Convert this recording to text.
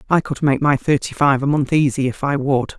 I could make my $35 a month easy if I would.